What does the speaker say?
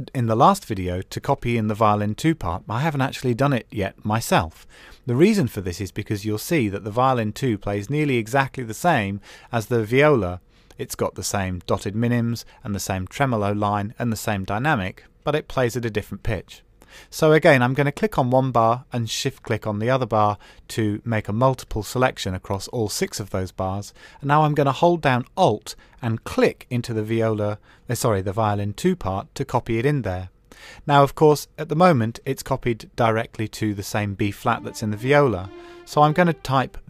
in the last video to copy in the violin 2 part, I haven't actually done it yet myself. The reason for this is because you'll see that the violin 2 plays nearly exactly the same as the viola. It's got the same dotted minims and the same tremolo line and the same dynamic, but it plays at a different pitch. So again, I'm going to click on one bar and shift click on the other bar to make a multiple selection across all 6 of those bars. And now I'm going to hold down Alt and click into the the violin 2 part to copy it in there. Now of course at the moment it's copied directly to the same B flat that's in the viola, so I'm going to type